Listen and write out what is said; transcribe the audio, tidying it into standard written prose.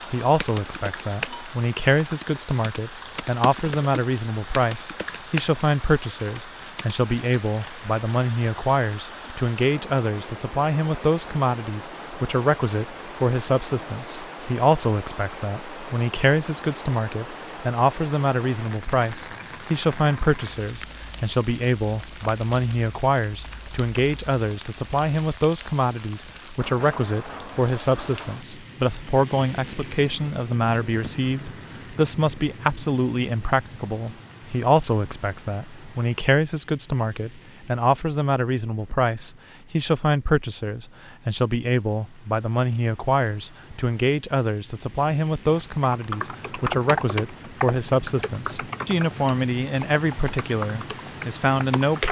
He also expects that, when he carries his goods to market and offers them at a reasonable price, he shall find purchasers, and shall be able, by the money he acquires, to engage others to supply him with those commodities which are requisite for his subsistence. He also expects that, when he carries his goods to market and offers them at a reasonable price, he shall find purchasers, and shall be able, by the money he acquires, to engage others to supply him with those commodities which are requisite for his subsistence. But if the foregoing explication of the matter be received, this must be absolutely impracticable. He also expects that, when he carries his goods to market and offers them at a reasonable price, he shall find purchasers, and shall be able, by the money he acquires, to engage others to supply him with those commodities which are requisite for his subsistence. Uniformity in every particular is found in no